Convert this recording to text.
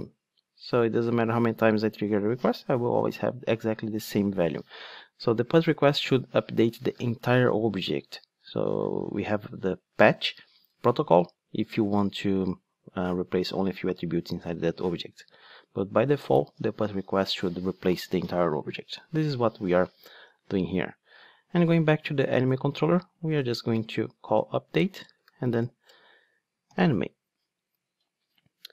So it doesn't matter how many times I trigger the request, I will always have exactly the same value. So the PUT request should update the entire object. So we have the patch protocol if you want to replace only a few attributes inside that object. But by default, the PUT request should replace the entire object. This is what we are doing here. And going back to the anime controller, we are just going to call update and then animate.